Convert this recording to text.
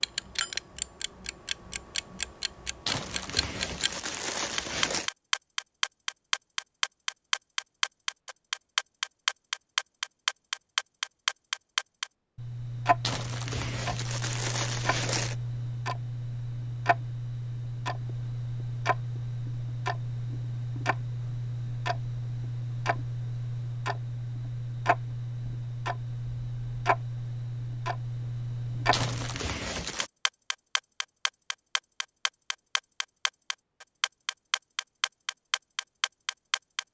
(no speech)